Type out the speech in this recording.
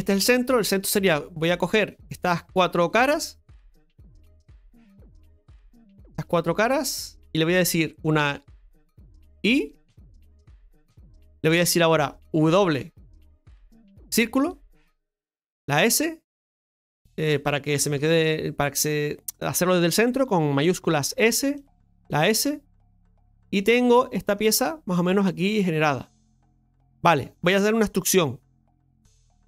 Este es el centro. El centro sería, voy a coger estas 4 caras. Estas 4 caras. Y le voy a decir una I. Le voy a decir ahora W. Círculo. La S. Para que se me quede. Para que hacerlo desde el centro con mayúsculas S. La S. Y tengo esta pieza más o menos aquí generada. Vale, voy a hacer una instrucción.